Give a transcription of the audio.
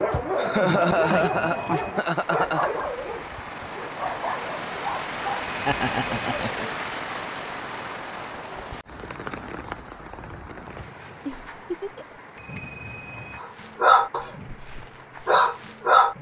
(no speech)